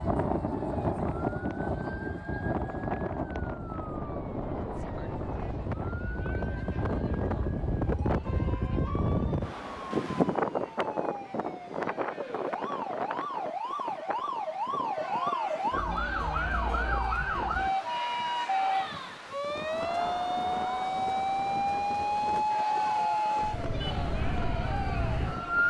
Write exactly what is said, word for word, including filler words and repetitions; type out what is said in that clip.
(no speech)